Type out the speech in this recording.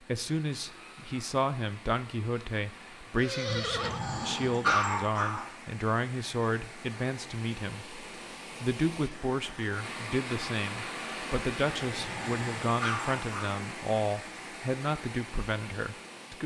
As soon as he saw him, Don Quixote, bracing his shield on his arm and drawing his sword, advanced to meet him. The Duke with boar spear did the same, but the Duchess would have gone in front of them all had not the Duke prevented her.